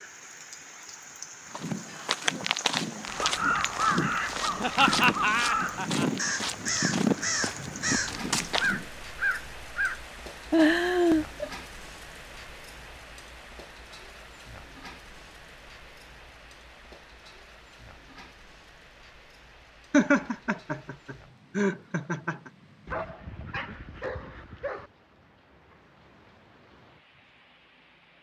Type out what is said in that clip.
(no speech)